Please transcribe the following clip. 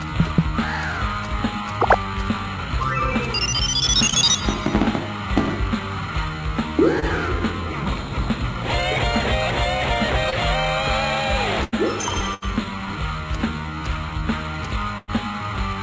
(no speech)